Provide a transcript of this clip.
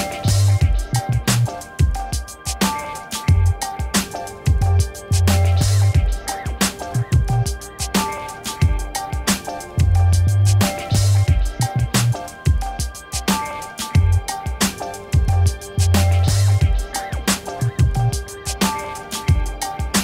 (no speech)